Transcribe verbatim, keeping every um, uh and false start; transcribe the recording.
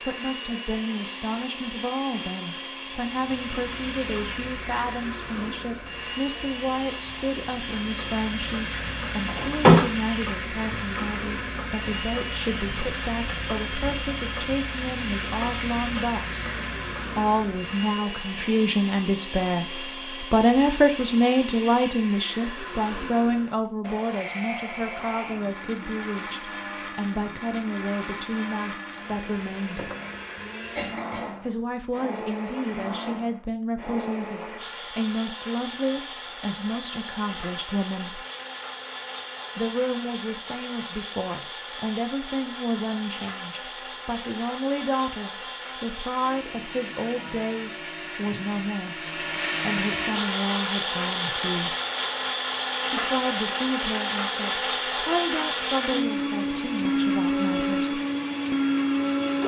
What must have been the astonishment of all, then, when, having proceeded a few fathoms from the ship, Mr. Wyatt stood up in the starn sheets, and coolly demanded of Captain Harvey that the boat should be put back for the purpose of taking in his oblong box. All was now confusion and despair, but an effort was made to lighten the ship by throwing overboard as much of her cargo as could be reached, and by cutting away the two masts that remained. His wife was, indeed, as she had been represented, a most lovely and most accomplished woman. The room was the same as before, and everything was unchanged, but his only daughter, the pride of his old days, was no more, and his son-in-law had gone too. He tried to soothe her and said, "Pray don't trouble yourself too much about matters.